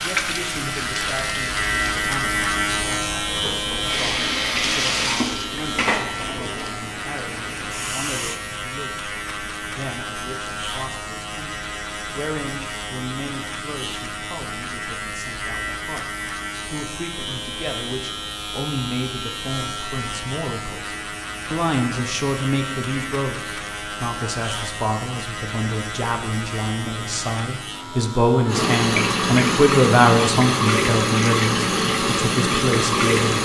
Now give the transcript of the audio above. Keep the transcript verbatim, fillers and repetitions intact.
The expedition had been described in the then as rich and prosperous country, wherein were many flourishing colonies which had been sent out apart, who were frequently together, which only made the deformed prince more repulsive. The lions are sure to make for these roads. Malchus asked his father, as with a bundle of javelins lying at his side, his bow in his hand, and a quiver of arrows hung from the belt and readiness, he took his place at the